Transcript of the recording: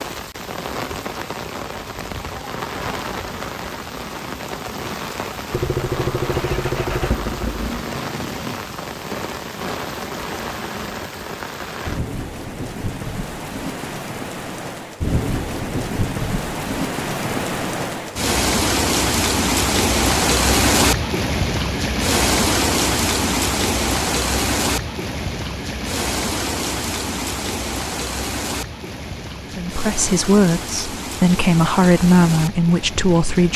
Press his words. Then came a hurried murmur in which 2 or 3